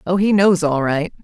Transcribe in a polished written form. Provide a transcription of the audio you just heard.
Oh, he knows all right.